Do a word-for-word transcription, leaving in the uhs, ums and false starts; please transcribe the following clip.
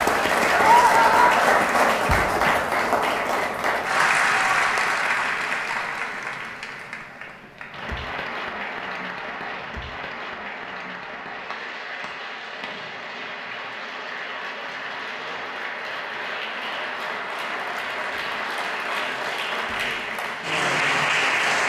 (no speech)